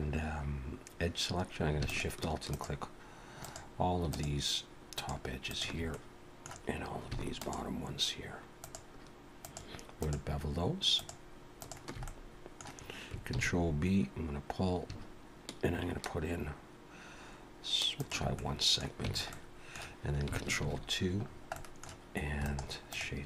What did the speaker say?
And edge selection, I'm going to shift alt and click all of these top edges here and all of these bottom ones here. We're going to bevel those. Control B, I'm going to pull, and I'm going to put in, we'll try one segment, and then Control 2 and shade